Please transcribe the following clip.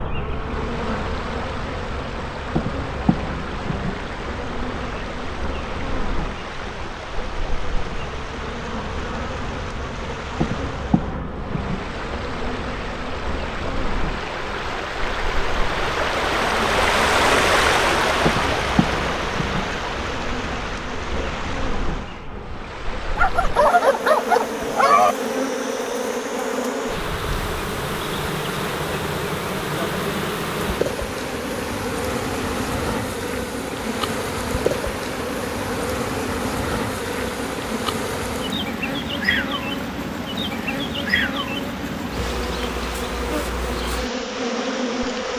(no speech)